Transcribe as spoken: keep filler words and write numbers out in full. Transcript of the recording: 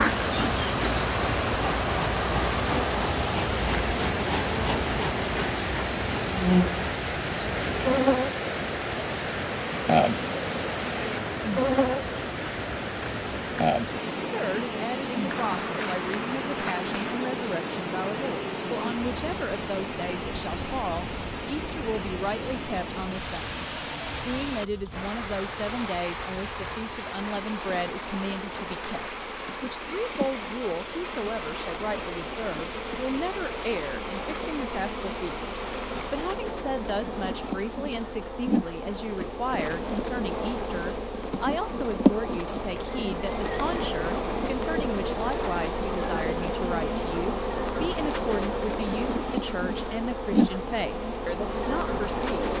Um, um, Third, added in the gospel a reason of the passion and resurrection of our Lord. For on whichever of those days it shall fall, Easter will be rightly kept on the same, seeing that it is one of those seven days on which the feast of unleavened bread is commanded to be kept; which threefold rule whosoever shall rightly observe will never err in fixing the paschal feast. But having said thus much briefly and succinctly as you require concerning Easter, I also exhort you to take heed that the tonsure, concerning which likewise you desired me to write to you, be in accordance with the use of the Church and the Christian faith, that does not perceive